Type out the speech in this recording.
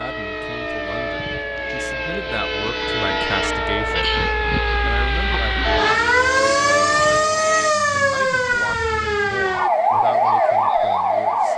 Aladdin came to London, he submitted that work to my castigation, and I remember I blocked and might have blocked even more without making the poem worse.